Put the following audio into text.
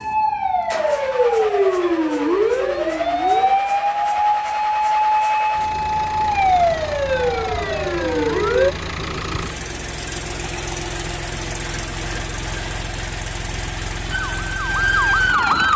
(no speech)